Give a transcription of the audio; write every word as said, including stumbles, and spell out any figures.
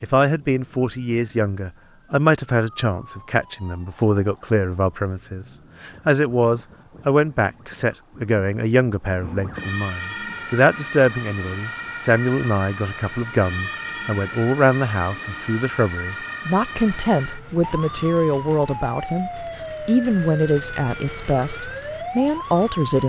If I had been forty years younger, I might have had a chance of catching them before they got clear of our premises. As it was, I went back to set a-going a younger pair of legs than mine. Without disturbing anybody, Samuel and I got a couple of guns and went all round the house and through the shrubbery. Not content with the material world about him, even when it is at its best, man alters it